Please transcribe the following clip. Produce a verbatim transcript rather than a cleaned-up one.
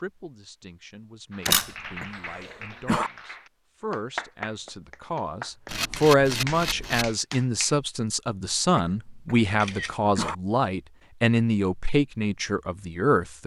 triple distinction was made between light and darkness. First, as to the cause, for as much as in the substance of the sun we have the cause of light, and in the opaque nature of the earth